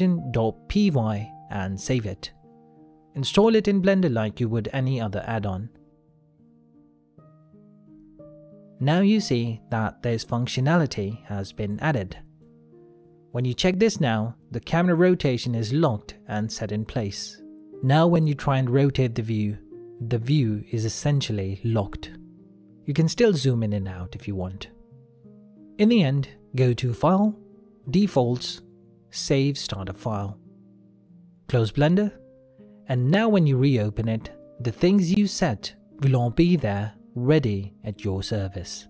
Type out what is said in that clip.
.py and save it. Install it in Blender like you would any other add-on. Now you see that this functionality has been added. When you check this now, the camera rotation is locked and set in place. Now when you try and rotate the view is essentially locked. You can still zoom in and out if you want. In the end, go to File, Defaults, Save Startup File. Close Blender, and now when you reopen it, the things you set will all be there ready at your service.